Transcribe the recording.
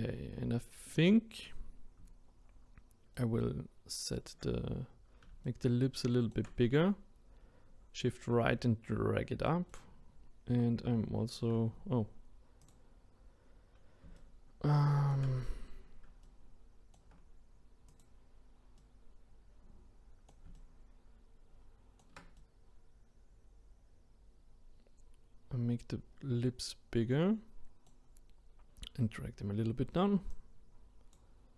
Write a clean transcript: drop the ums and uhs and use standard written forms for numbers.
Okay, and I think I will make the lips a little bit bigger. Shift right and drag it up. And I'm also, I make the lips bigger and drag them a little bit down.